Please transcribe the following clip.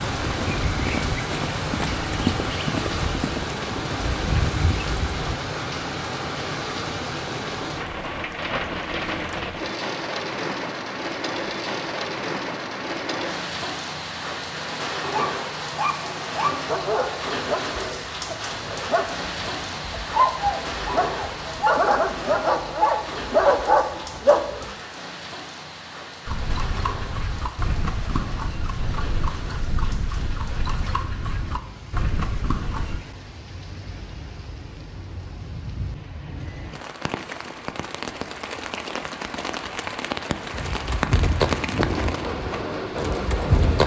(no speech)